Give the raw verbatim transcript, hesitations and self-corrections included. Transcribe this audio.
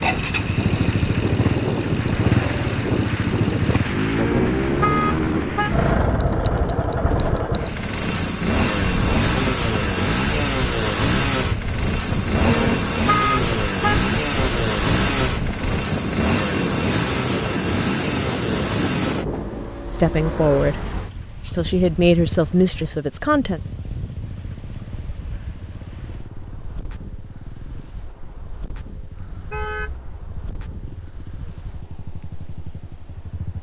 Stepping forward, till she had made herself mistress of its content.